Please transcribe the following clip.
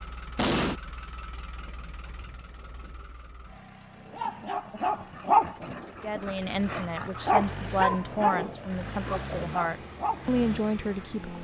Deadly and infinite, which sends the blood in torrents from the temples to the heart. I only enjoined her to keep